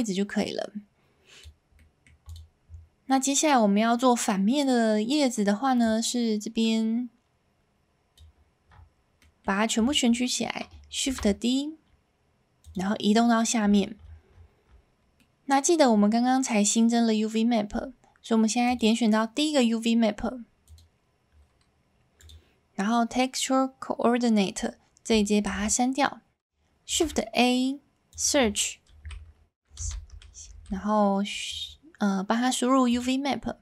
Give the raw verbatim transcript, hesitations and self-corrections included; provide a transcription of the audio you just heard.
位置就可以了。那接下来我们要做反面的叶子的话呢，是这边把它全部选取起来 ，Shift D， 然后移动到下面。那记得我们刚刚才新增了 U V Map， 所以我们现在点选到第一个 U V Map， 然后 Texture Coordinate 这一节把它删掉 ，Shift A Search， 然后呃帮它输入 U V Map，